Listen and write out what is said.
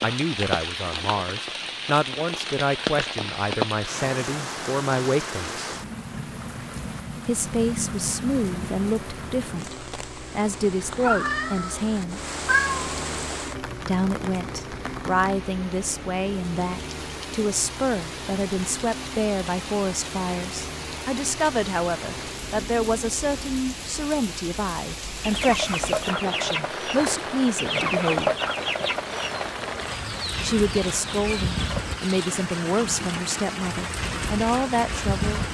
I knew that I was on Mars. Not once did I question either my sanity or my wakefulness. His face was smooth and looked different, as did his throat and his hand. Down it went, writhing this way and that, to a spur that had been swept bare by forest fires. I discovered, however, that there was a certain serenity of eye and freshness of complexion, most pleasing to behold. She would get a scolding, and maybe something worse from her stepmother, and all that trouble